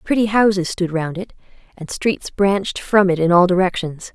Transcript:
Pretty houses stood round it, and streets branched from it in all directions.